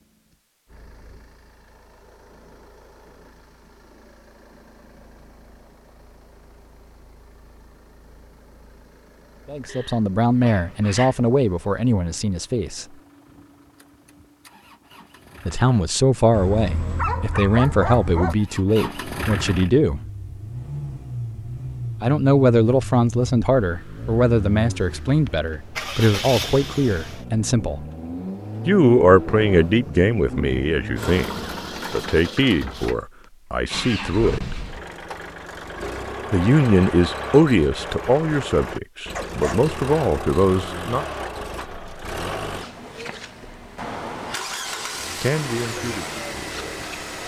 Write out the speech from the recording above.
Begg slips on the brown mare and is off and away before anyone has seen his face. The town was so far away. If they ran for help, it would be too late. What should he do? I don't know whether little Franz listened harder, or whether the master explained better, but it was all quite clear and simple. You are playing a deep game with me, as you think, but take heed, for I see through it. The Union is odious to all your subjects, but most of all to those not can be imputed.